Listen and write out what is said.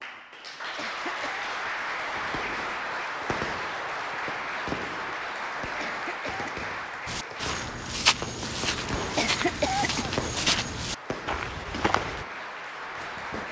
(no speech)